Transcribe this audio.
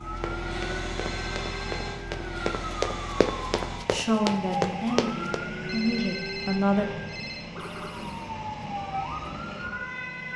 showing that the enemy committed another